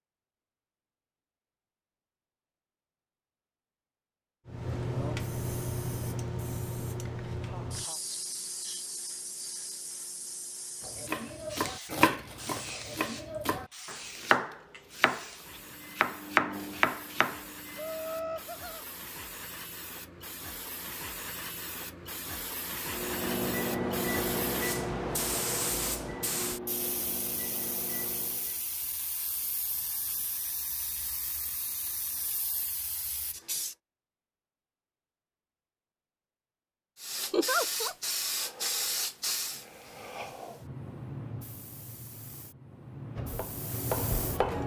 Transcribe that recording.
(no speech)